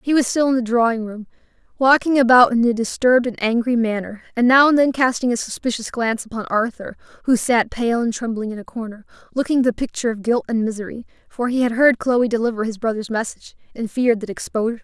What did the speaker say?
He was still in the drawing room, walking about in a disturbed and angry manner, and now and then casting a suspicious glance upon Arthur, who sat pale and trembling in a corner, looking the picture of guilt and misery, for he had heard Chloe deliver his brother's message, and feared that exposure